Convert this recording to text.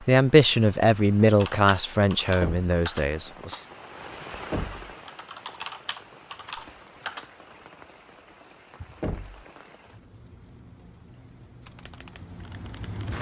The ambition of every middle-class French home in those days was